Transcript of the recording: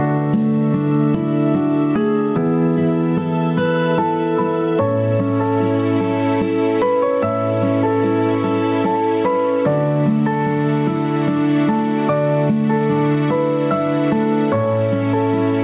(no speech)